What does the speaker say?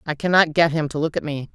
I cannot get him to look at me.